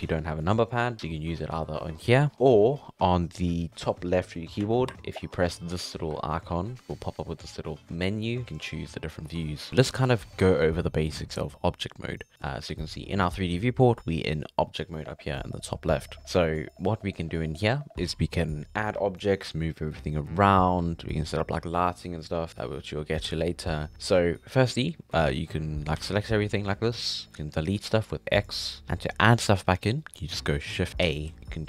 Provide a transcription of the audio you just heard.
you don't have a number pad, you can use it either on here or on the top left of your keyboard. If you press this little icon, it will pop up with this little menu. You can choose the different views. Let's kind of go over the basics of object mode. So you can see in our 3D viewport, we're in object mode up here in the top left. So what we can do in here is we can add objects, move everything around. We can set up like lighting and stuff, which you'll get to later. So firstly, you can like select everything like this. You can delete stuff with X, and to add stuff back in, you just go Shift A. You can